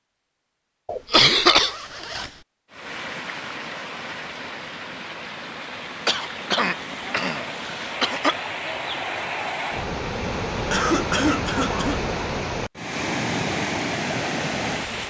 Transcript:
(no speech)